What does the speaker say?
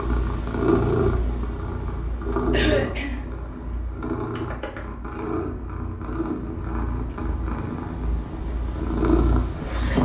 (no speech)